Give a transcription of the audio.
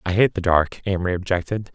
I hate the dark, Amory objected.